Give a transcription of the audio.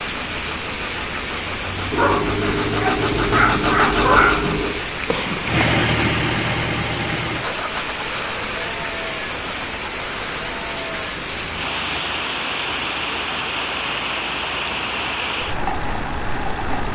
(no speech)